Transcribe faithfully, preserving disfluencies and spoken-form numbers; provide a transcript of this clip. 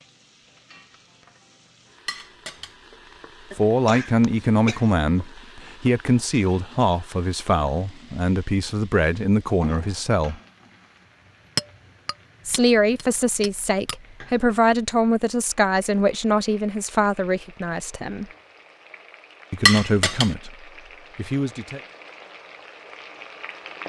For, like an economical man, he had concealed half of his fowl and a piece of the bread in the corner of his cell. Sleary, for Sissy's sake, had provided Tom with a disguise in which not even his father recognised him. He could not overcome it. If he was detected...